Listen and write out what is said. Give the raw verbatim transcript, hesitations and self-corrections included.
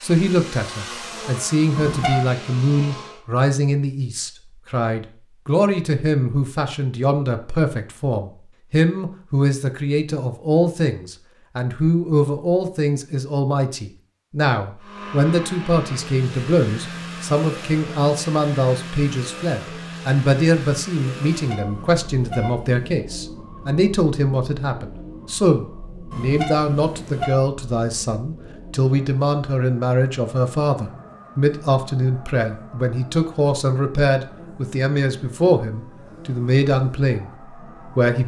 So he looked at her, and seeing her to be like the moon rising in the east, cried, "Glory to him who fashioned yonder perfect form, him who is the creator of all things, and who over all things is almighty." Now, when the two parties came to blows, some of King Al-Samandal's pages fled, and Badr Basim, meeting them, questioned them of their case. And they told him what had happened. "Son, name thou not the girl to thy son, till we demand her in marriage of her father." Mid-afternoon prayer, when he took horse and repaired, with the emirs before him, to the Maidan plain, where he